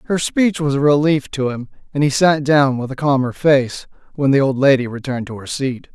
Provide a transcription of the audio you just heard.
Her speech was a relief to him, and he sat down with a calmer face when the old lady returned to her seat.